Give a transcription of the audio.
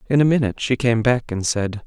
In a minute she came back and said,